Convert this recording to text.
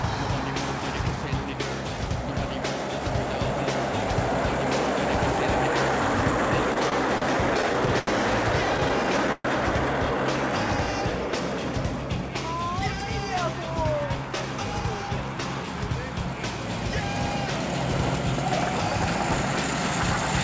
(no speech)